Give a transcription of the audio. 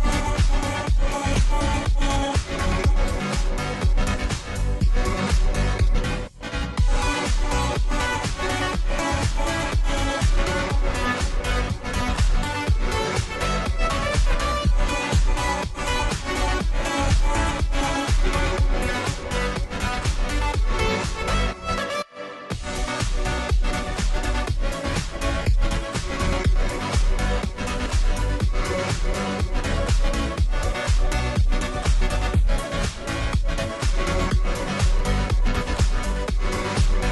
(no speech)